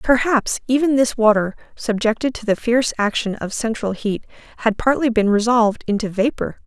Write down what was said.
Perhaps even this water, subjected to the fierce action of central heat, had partly been resolved into vapor.